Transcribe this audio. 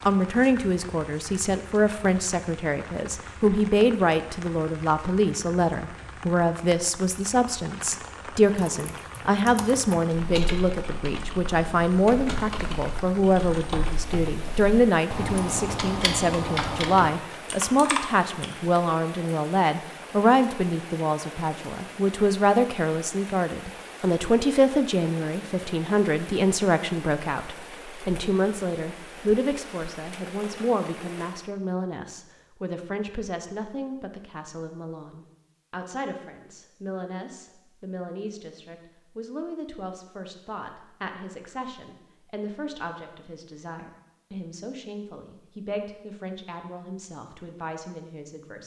On returning to his quarters, he sent for a French secretary of his, whom he bade write to the Lord of La Palisse a letter, whereof this was the substance. Dear cousin, I have this morning been to look at the breach, which I find more than practicable for whoever would do his duty. During the night between the 16th and 17th of July, a small detachment, well armed and well led, arrived beneath the walls of Padua, which was rather carelessly guarded. On the 25th of January, 1500, the insurrection broke out, and 2 months later, Ludovic Sforza had once more become master of Milaness, where the French possessed nothing but the castle of Milan. Outside of France, Milaness, the Milanese district, was Louis XII's first thought at his accession, and the first object of his desire. To him so shamefully, he begged the French admiral himself to advise him in his adversity.